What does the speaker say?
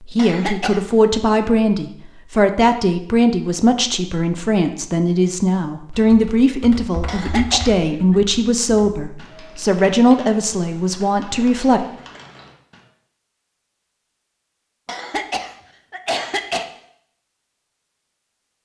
Here he could afford to buy brandy, for at that date brandy was much cheaper in France than it is now. During the brief interval of each day in which he was sober, Sir Reginald Eversleigh was wont to reflect